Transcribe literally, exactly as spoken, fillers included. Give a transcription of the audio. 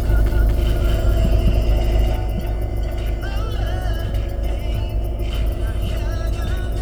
(no speech)